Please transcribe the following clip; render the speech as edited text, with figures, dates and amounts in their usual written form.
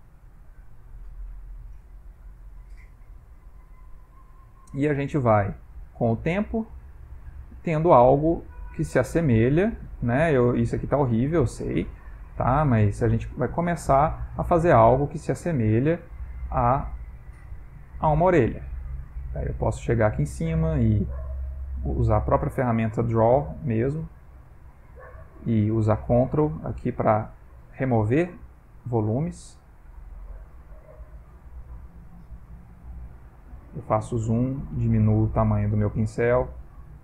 E a gente vai, com o tempo, tendo algo que se assemelha, né? Isso aqui está horrível, eu sei, tá? Mas a gente vai começar a fazer algo que se assemelha a uma orelha. Aí eu posso chegar aqui em cima e usar a própria ferramenta Draw mesmo e usar Ctrl aqui para remover volumes. Eu faço zoom, diminuo o tamanho do meu pincel